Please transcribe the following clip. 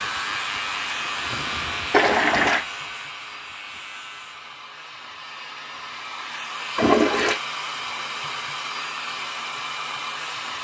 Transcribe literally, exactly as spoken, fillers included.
(no speech)